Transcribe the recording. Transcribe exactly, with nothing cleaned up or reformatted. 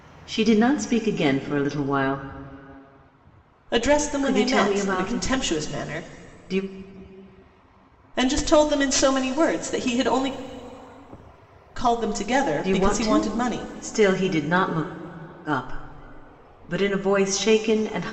She did not speak again for a little while. Addressed them when they met in a contemptuous manner. Do you... And just told them in so many words that he had only called them together because he wanted money. Still he did not look up, but in a voice shaken and